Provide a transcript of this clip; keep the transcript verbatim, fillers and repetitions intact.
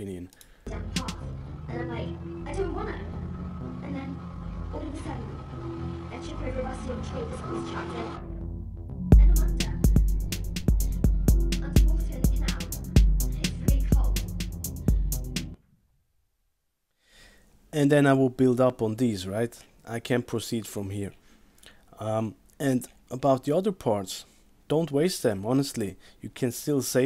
And I'm like, I don't want to. And then, all of a sudden, I trip over a rusty old tree that's always chucked in. And I'm under. Underwater in the canal. It's really cold. And then I will build up on these, right? I can proceed from here. Um, and about the other parts, don't waste them, honestly. You can still save